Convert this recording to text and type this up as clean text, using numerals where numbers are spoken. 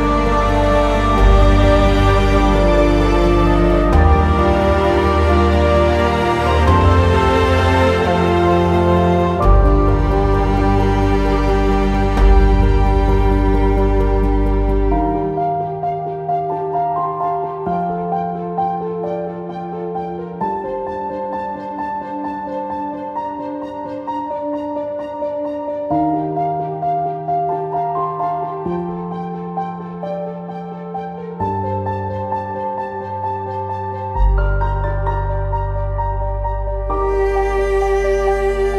(no speech)